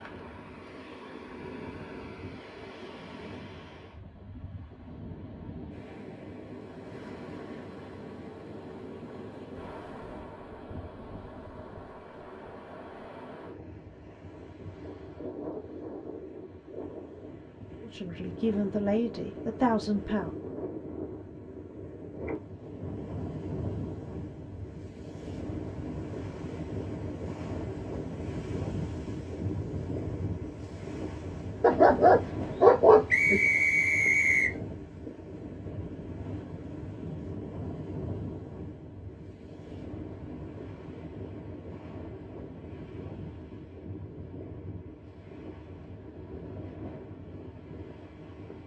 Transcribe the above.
Fortunately given the lady £1,000.